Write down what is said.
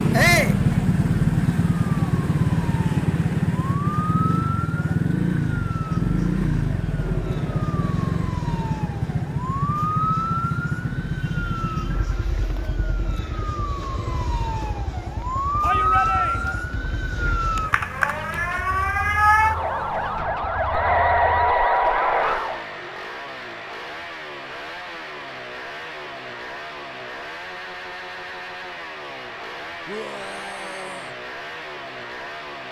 Hey! Whoa.